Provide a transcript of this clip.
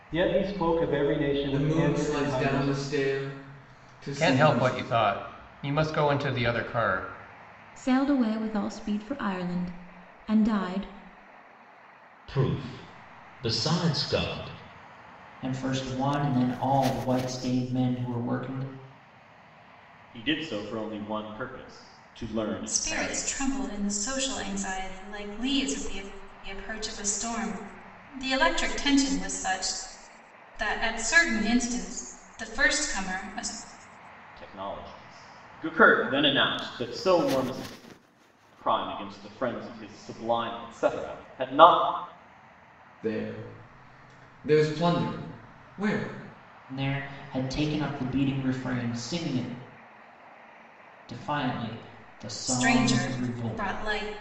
Yet he spoke of every nation. The moon slides down the stair. Can't help what you thought. You must go into the other car. Sailed away with all speed for Ireland, and died. Proof. Besides God. And first one and then all the white-staved men who were working. He did so for only one purpose, to learn. Spirits trembled in the social anxiety like leaves at the approach of a storm. The electric tension was such that at certain instants, the first comer... Technologies. Gukurt then announced that so enormous a crime against the friends of his sublime, etc., had not... There's plunder. Where? And there had taken up the beating refrain, singing it defiantly, the song of revolt. Brought light